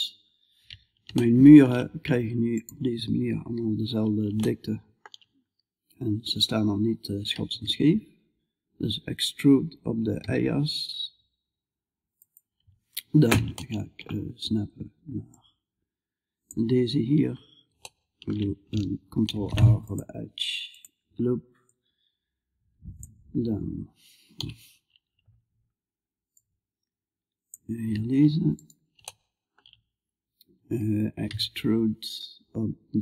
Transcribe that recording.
Mijn muren krijgen nu op deze manier allemaal dezelfde dikte. En ze staan nog niet schots en scheef. Dus extrude op de y-as. Dan ga ik snappen naar deze hier. Ik doe een Ctrl-A voor de edge loop. Dan hier deze. Extrude op